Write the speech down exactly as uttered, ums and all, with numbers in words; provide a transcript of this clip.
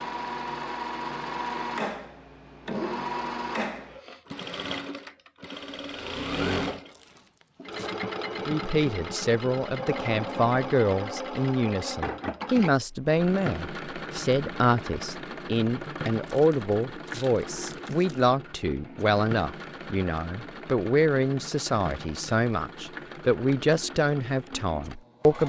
repeated several of the Camp Fire Girls in unison. "He must have been mad," said Artis in an audible voice. "We'd like to, well enough, you know, but we're in society so much that we just don't have time to talk